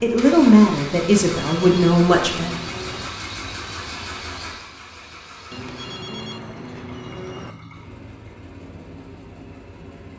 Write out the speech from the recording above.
It little mattered that Isabelle would know much better.